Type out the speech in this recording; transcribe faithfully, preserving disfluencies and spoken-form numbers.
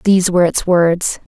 These were its words.